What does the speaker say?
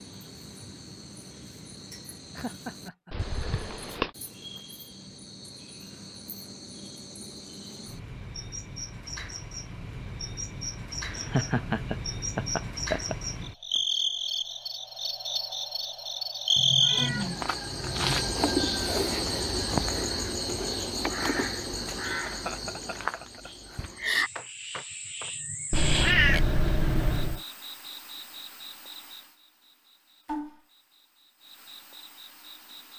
(no speech)